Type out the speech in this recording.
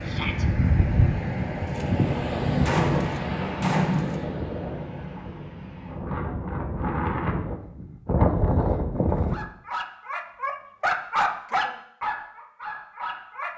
Shit.